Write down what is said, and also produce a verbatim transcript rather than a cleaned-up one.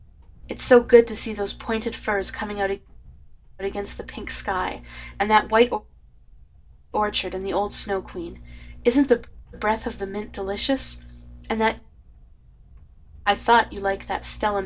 It's so good to see those pointed firs coming out against the pink sky, and that white orchard and the old Snow Queen. Isn't the breath of the mint delicious? And that... I thought you liked that Stella